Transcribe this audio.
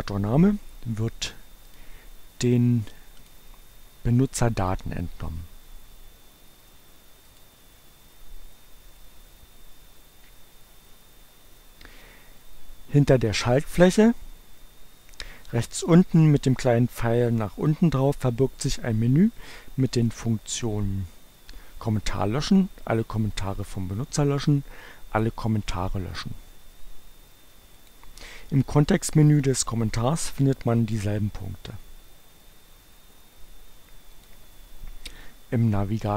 Name wird den Benutzerdaten entnommen. Hinter der Schaltfläche, rechts unten mit dem kleinen Pfeil nach unten drauf, verbirgt sich ein Menü mit den Funktionen Kommentar löschen, alle Kommentare vom Benutzer löschen, alle Kommentare löschen. Im Kontextmenü des Kommentars findet man dieselben Punkte. Im Navigator